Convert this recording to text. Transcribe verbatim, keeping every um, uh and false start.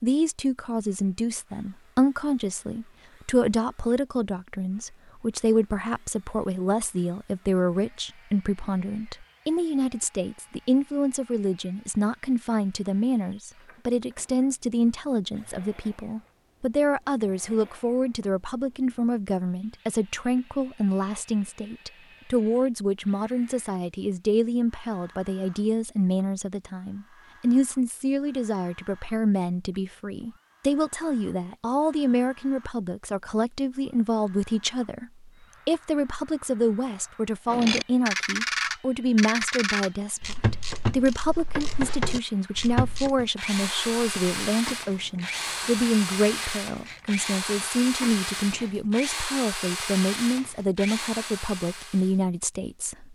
These two causes induce them, unconsciously, to adopt political doctrines which they would perhaps support with less zeal if they were rich and preponderant. In the United States, the influence of religion is not confined to the manners, but it extends to the intelligence of the people. But there are others who look forward to the Republican form of government as a tranquil and lasting state, towards which modern society is daily impelled by the ideas and manners of the time, and who sincerely desire to prepare men to be free. They will tell you that all the American republics are collectively involved with each other. If the republics of the West were to fall into anarchy, or to be mastered by a despot, the republican institutions which now flourish upon the shores of the Atlantic Ocean would be in great peril. Circumstances seem to me to contribute most powerfully to the maintenance of the democratic republic in the United States.